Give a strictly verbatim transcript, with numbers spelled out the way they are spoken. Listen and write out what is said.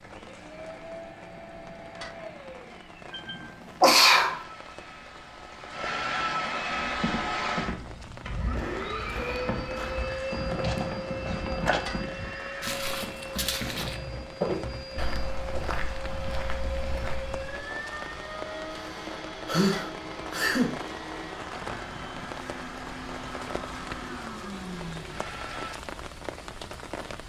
(no speech)